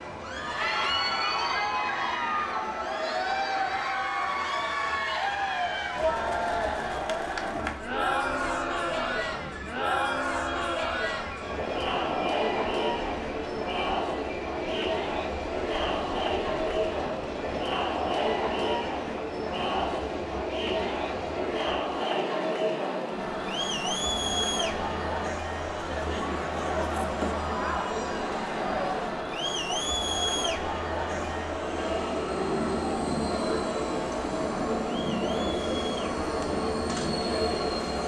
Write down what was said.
(no speech)